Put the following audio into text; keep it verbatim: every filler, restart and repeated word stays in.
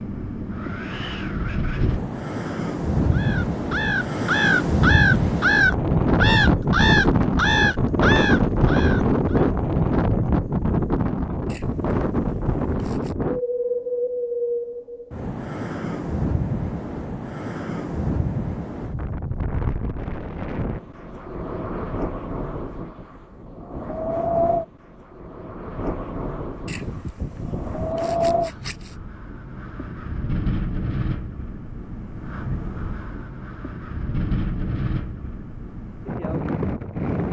(no speech)